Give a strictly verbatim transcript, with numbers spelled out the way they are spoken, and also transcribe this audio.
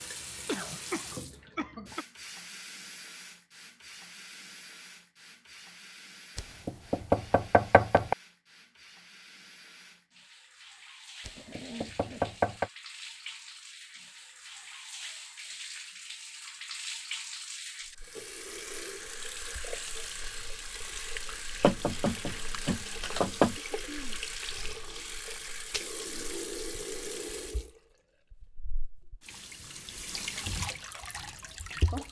(no speech)